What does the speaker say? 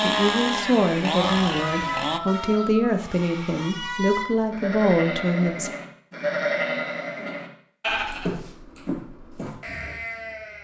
He even soared heavenward until the earth beneath him looked like a ball turned upside